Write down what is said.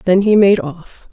Then he made off.